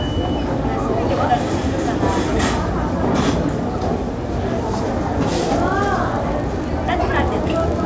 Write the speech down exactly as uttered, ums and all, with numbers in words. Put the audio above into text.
(no speech)